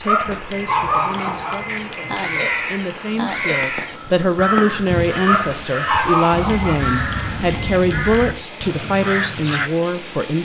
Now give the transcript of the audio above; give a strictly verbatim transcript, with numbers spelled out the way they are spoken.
take her place with the women struggling for life in the same spirit that her revolutionary ancestor, Eliza Zane, had carried bullets to the fighters in the war for independence.